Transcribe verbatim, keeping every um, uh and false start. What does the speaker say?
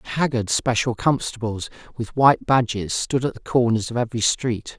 Haggard special constables with white badges stood at the corners of every street.